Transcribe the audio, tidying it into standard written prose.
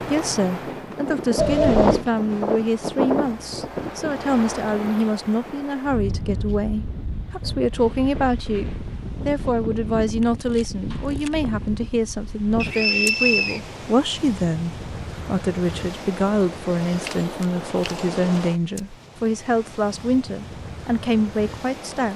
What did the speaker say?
Yes, sir. And Dr. Skinner and his family were here 3 months, so I tell Mr. Allen he must not be in a hurry to get away. Perhaps we are talking about you. Therefore I would advise you not to listen, or you may happen to hear something not very agreeable. Was she then? Uttered Richard, beguiled for an instant from the thought of his own danger. For his health last winter, and came away quite stout.